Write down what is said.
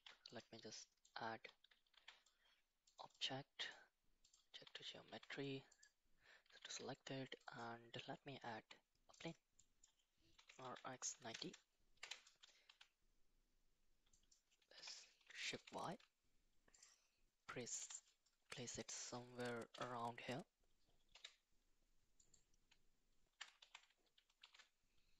Let me just add object to geometry, to select it, and let me add a plane RX90. Let's shift Y, place it somewhere around here.